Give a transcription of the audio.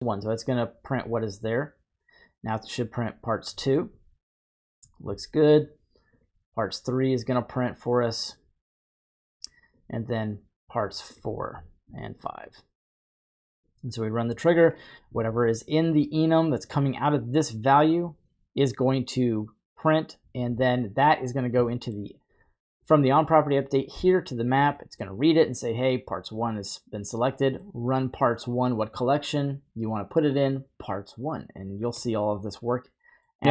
1. So it's going to print what is there. Now it should print parts 2. Looks good. Parts 3 is going to print for us. And then parts 4 and 5. And so we run the trigger. Whatever is in the enum that's coming out of this value is going to print, and then that is going to go into from the on-property update here to the map. It's going to read it and say, hey, parts 1 has been selected. Run parts 1, what collection you want to put it in, parts 1, and you'll see all of this work